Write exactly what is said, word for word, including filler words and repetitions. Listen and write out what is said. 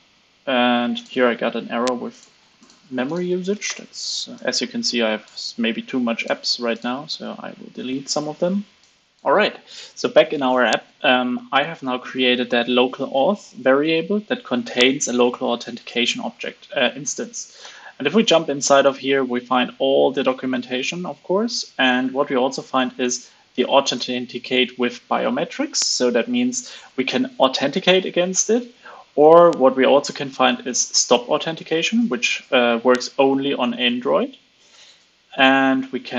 And here I got an error with memory usage. That's, uh, as you can see, I have maybe too much apps right now, so I will delete some of them. All right, so back in our app, um, I have now created that local auth variable that contains a local authentication object uh, instance. And if we jump inside of here, we find all the documentation, of course. And what we also find is the authenticate with biometrics. So that means we can authenticate against it. Or what we also can find is stop authentication, which uh, works only on Android. And we can